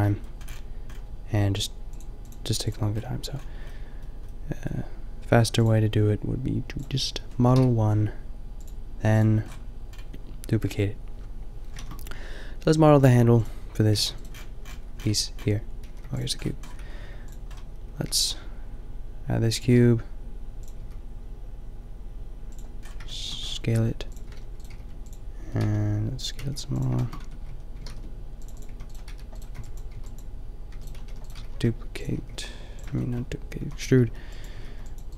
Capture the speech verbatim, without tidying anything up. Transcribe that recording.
time, and just just takes a longer time. So uh, faster way to do it would be to just model one, then duplicate it. So let's model the handle for this piece here. Oh, here's the cube. Let's add this cube, scale it, and let's scale it some more. Duplicate, I mean not duplicate, extrude.